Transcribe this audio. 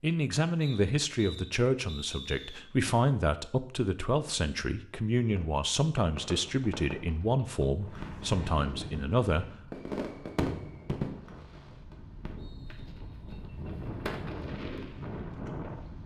In examining the history of the Church on the subject, we find that up to the 12th century, communion was sometimes distributed in one form, sometimes in another,